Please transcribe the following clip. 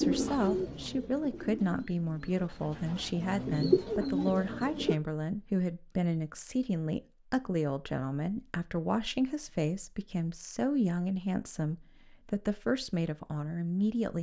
herself, she really could not be more beautiful than she had been, but the Lord High Chamberlain, who had been an exceedingly ugly old gentleman, after washing his face, became so young and handsome that the first maid of honor immediately